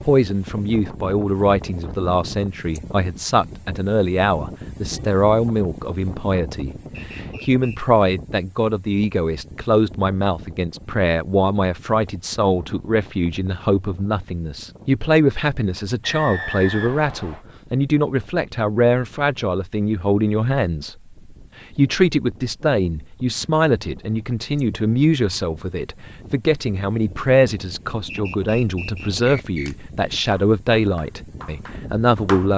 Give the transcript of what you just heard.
Poisoned from youth by all the writings of the last century, I had sucked at an early hour the sterile milk of impiety. Human pride, that god of the egoist, closed my mouth against prayer, while my affrighted soul took refuge in the hope of nothingness. You play with happiness as a child plays with a rattle, and you do not reflect how rare and fragile a thing you hold in your hands. You treat it with disdain, you smile at it, and you continue to amuse yourself with it, forgetting how many prayers it has cost your good angel to preserve for you that shadow of daylight. Another will love